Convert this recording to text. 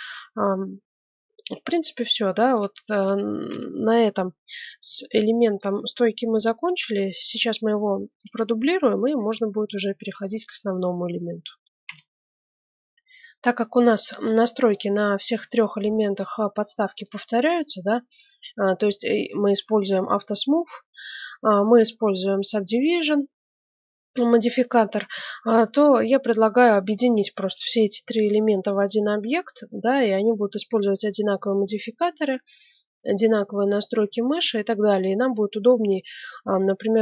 В принципе, все, да, вот на этом с элементом стойки мы закончили. Сейчас мы его продублируем, и можно будет уже переходить к основному элементу. Так как у нас настройки на всех трех элементах подставки повторяются, да, то есть мы используем AutoSmooth, мы используем Subdivision модификатор, то я предлагаю объединить просто все эти три элемента в один объект, да, и они будут использовать одинаковые модификаторы, одинаковые настройки мыши и так далее. И нам будет удобнее, например,